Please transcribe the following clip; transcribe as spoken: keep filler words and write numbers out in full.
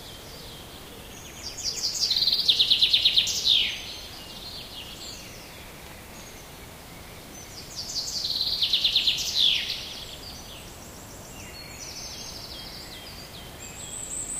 (no speech)